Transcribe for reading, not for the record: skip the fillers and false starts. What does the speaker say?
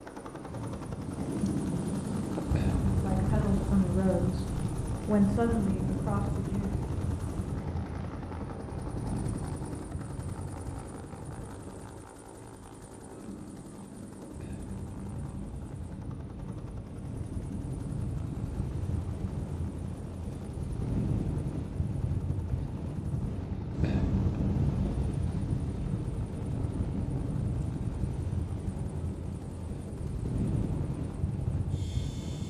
by pedals on the roads, when suddenly across the view.